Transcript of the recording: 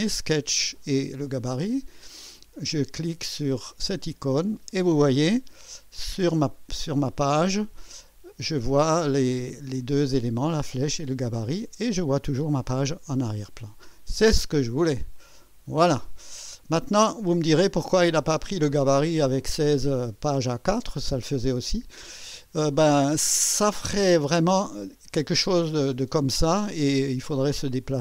Sketch et le gabarit. Je clique sur cette icône et vous voyez sur ma page, je vois les deux éléments, la flèche et le gabarit, et je vois toujours ma page en arrière-plan. C'est ce que je voulais. Voilà. Maintenant, vous me direz pourquoi il n'a pas pris le gabarit avec 16 pages A4, ça le faisait aussi. Ça ferait vraiment quelque chose de comme ça, et il faudrait se déplacer.